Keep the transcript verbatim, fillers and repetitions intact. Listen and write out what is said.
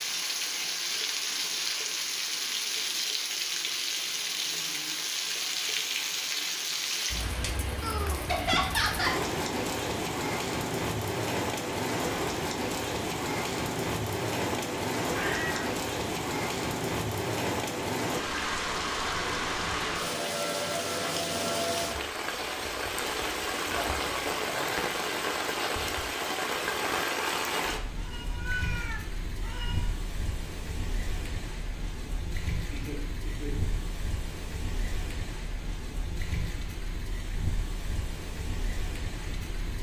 (no speech)